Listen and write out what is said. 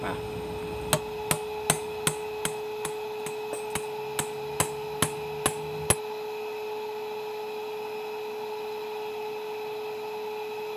Nah.